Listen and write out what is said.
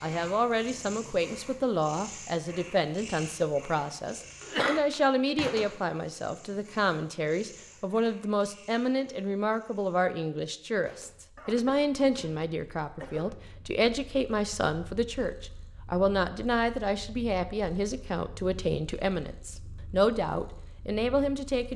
I have already some acquaintance with the law as a defendant on civil process, and I shall immediately apply myself to the commentaries of one of the most eminent and remarkable of our English jurists. It is my intention, my dear Copperfield, to educate my son for the church. I will not deny that I should be happy on his account to attain to eminence. No doubt, enable him to take